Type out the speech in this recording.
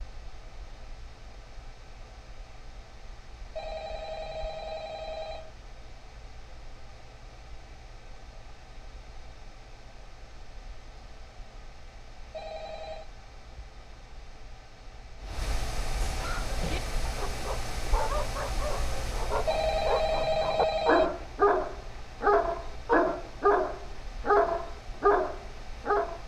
(no speech)